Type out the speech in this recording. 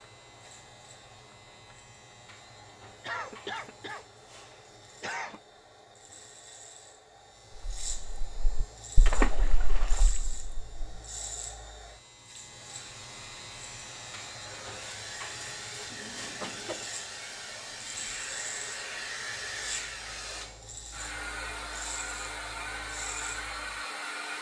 (no speech)